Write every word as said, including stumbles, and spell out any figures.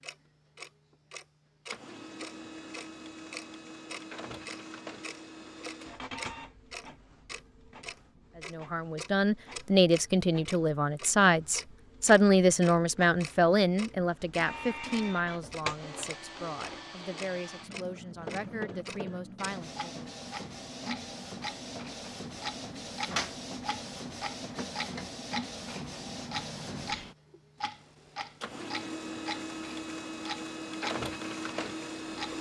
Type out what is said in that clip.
As no harm was done, the natives continued to live on its sides. Suddenly, this enormous mountain fell in and left a gap fifteen miles long and six broad. Of the various explosions on record, the three most violent were